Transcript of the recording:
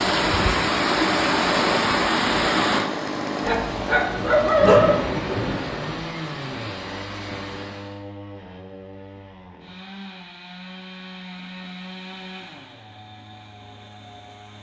(no speech)